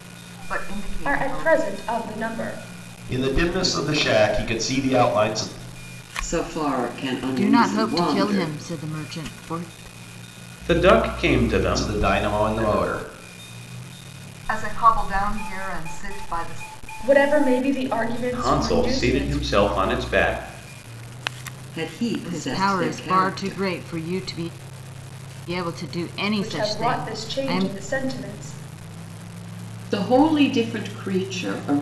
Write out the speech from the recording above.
are at present of the number. In the dimness of the shack, he could see the outlines of... So far can do not hope to kill him, said the merchant. For the duck came to them. The dynamo and the motor. As I hobble down here and sit by the... Whatever may be the arguments... Hansel seated himself on its back. Had he possessed his power is far too great for you to be able to do any such thing. This change in the sentiments. The wholly different creature